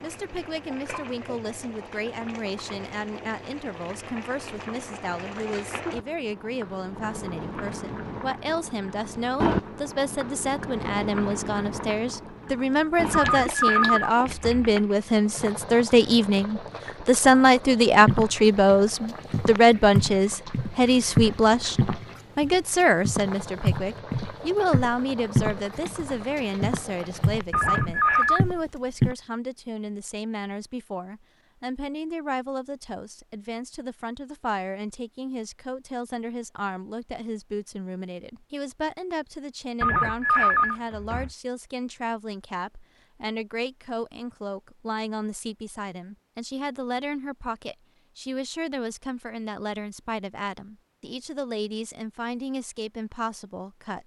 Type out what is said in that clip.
Mr. Pickwick and Mr. Winkle listened with great admiration and at intervals conversed with Mrs. Dowler, who was a very agreeable and fascinating person. "What ails him, dost know?" Thusbeth said to Seth when Adam was gone upstairs. The remembrance of that scene had often been with him since Thursday evening. The sunlight through the apple tree boughs, the red bunches, Hetty's sweet blush. "My good sir," said Mr. Pickwick, "you will allow me to observe that this is a very unnecessary display of excitement." The gentleman with the whiskers hummed a tune in the same manner as before, and pending the arrival of the toast, advanced to the front of the fire, and taking his coat-tails under his arm, looked at his boots and ruminated. He was buttoned up to the chin in a brown coat, and had a large sealskin travelling cap, and a great coat and cloak lying on the seat beside him, and she had the letter in her pocket. She was sure there was comfort in that letter in spite of Adam. Each of the ladies, and finding escape impossible, cut.